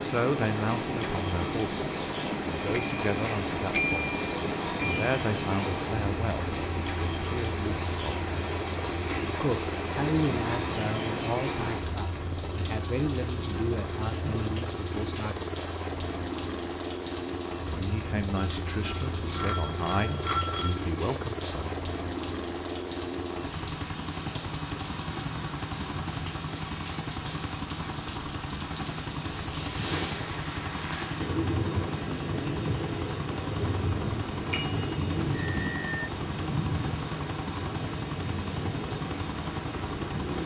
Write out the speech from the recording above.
So they mounted upon their horses, and rode together unto that point, and there they found a fair well, clear water. Of course, having the lads were all packed up, and had very little to do at past meetings before starting. When ye came nigh Sir Tristram, he said on high, ye be welcome, sir.